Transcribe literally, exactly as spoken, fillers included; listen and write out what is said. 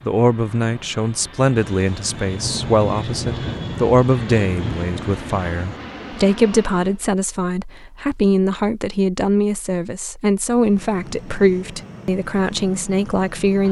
The orb of night shone splendidly into space, while opposite, the orb of day blazed with fire. Jacob departed satisfied, happy in the hope that he had done me a service, and so in fact it proved. The crouching snake-like figure in